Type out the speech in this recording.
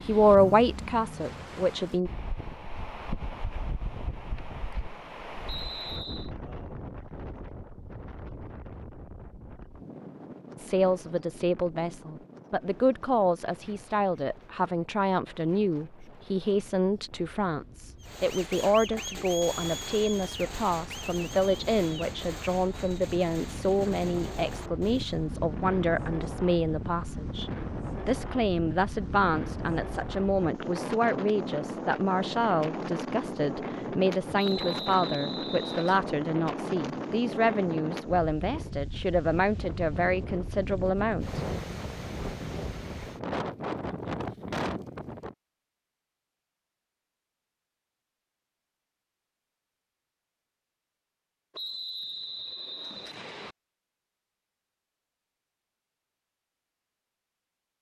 He wore a white cassock, which had been... sails of a disabled vessel. But the good cause, as he styled it, having triumphed anew, he hastened to France. It was the order to go and obtain this repast from the village inn which had drawn from Bibiaine so many exclamations of wonder and dismay in the passage. This claim, thus advanced and at such a moment, was so outrageous that Martial, disgusted, made a sign to his father, which the latter did not see. These revenues, well invested, should have amounted to a very considerable amount.